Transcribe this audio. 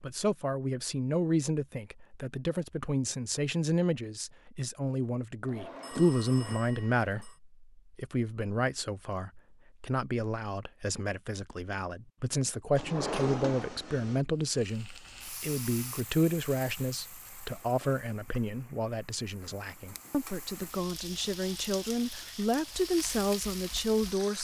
but so far we have seen no reason to think that the difference between sensations and images is only one of degree. Dualism of mind and matter, if we have been right so far, cannot be allowed as metaphysically valid. But since the question is capable of experimental decision, it would be gratuitous rashness to offer an opinion while that decision is lacking. Comfort to the gaunt and shivering children, left to themselves on the chill doorstep.